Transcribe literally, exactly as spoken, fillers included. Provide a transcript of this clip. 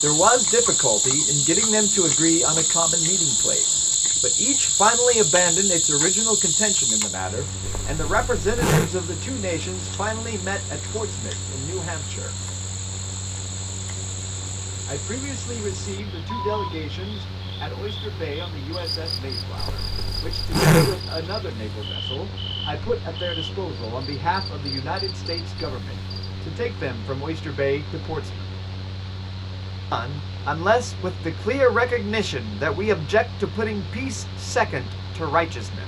There was difficulty in getting them to agree on a common meeting place, but each finally abandoned its original contention in the matter, and the representatives of the two nations finally met at Portsmouth in New Hampshire. I previously received the two delegations at Oyster Bay on the U S S Mayflower, which together with another naval vessel, I put at their disposal on behalf of the United States government to take them from Oyster Bay to Portsmouth. Unless with the clear recognition that we object to putting peace second to righteousness.